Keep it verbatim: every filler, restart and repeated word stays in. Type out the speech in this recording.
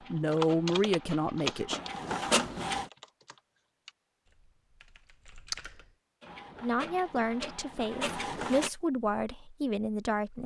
No, Maria cannot make it. Not yet learned to face Miss Woodward even in the darkness.